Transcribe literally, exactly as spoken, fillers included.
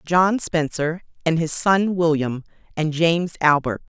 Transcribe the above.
John Spencer and his son William, and James Albert.